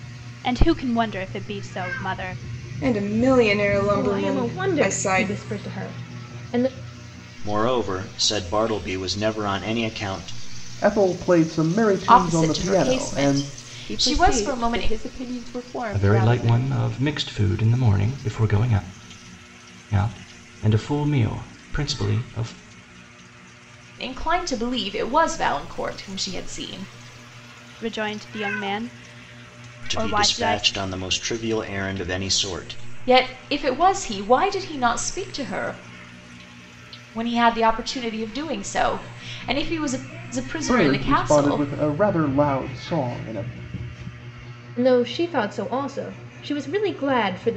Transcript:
And who can wonder if it be so, Mother? And a millionaire lumberman, I sighed. He whispered to her. Moreover, said Bartleby was never on any account. Ethel played some merry tunes on the piano, and she was for a moment his opinions were formed. A very light one of mixed food in the morning before going out, and a full meal, principally of... Inclined to believe it was Valancourt whom she had seen, rejoined the young man. To be dispatched on the most trivial errand of any sort. Yet, if it was he, why did he not speak to her when he had the opportunity of doing so? And if he was a prisoner in the castle... responded with a rather loud song in it. No, she thought so also. She was really glad for